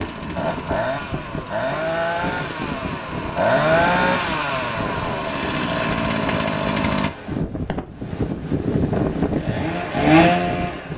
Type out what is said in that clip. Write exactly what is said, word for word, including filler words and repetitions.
(no speech)